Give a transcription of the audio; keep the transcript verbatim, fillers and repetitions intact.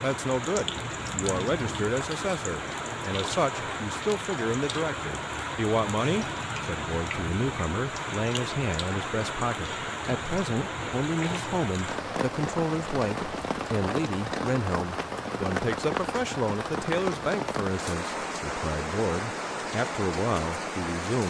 That's no good. You are registered as assessor, and as such, you still figure in the directory. Do you want money? Said Ward to the newcomer, laying his hand on his breast pocket. At present, only Missus Holman, the controller's wife, and Lady Renhelm. One takes up a fresh loan at the Taylor's Bank, for instance, replied Ward. After a while, he resumed.